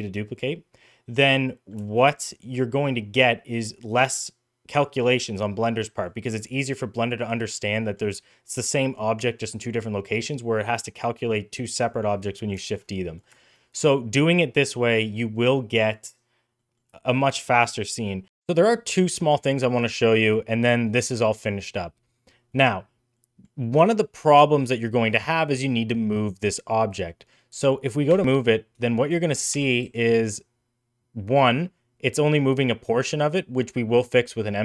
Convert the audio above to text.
to duplicate, then what you're going to get is less calculations on Blender's part, because it's easier for Blender to understand that it's the same object just in two different locations, where it has to calculate two separate objects when you Shift D them. So doing it this way, you will get a much faster scene. So there are two small things I want to show you, and then this is all finished up. Now, one of the problems that you're going to have is you need to move this object. So if we go to move it, then what you're going to see is, one, it's only moving a portion of it, which we will fix with an